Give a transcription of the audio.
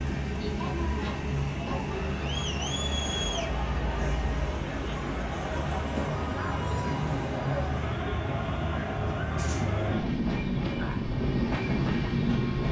(no speech)